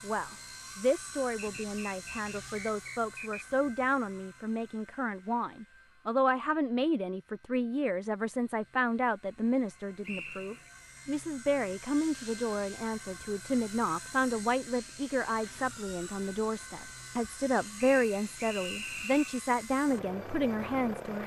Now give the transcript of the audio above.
Well, this story will be a nice handle for those folks who are so down on me for making currant wine, although I haven't made any for 3 years ever since I found out that the minister didn't approve. Mrs. Barry, coming to the door in answer to a timid knock, found a white-lipped, eager-eyed suppliant on the doorstep. Had stood up very unsteadily. Then she sat down again, putting her hands to her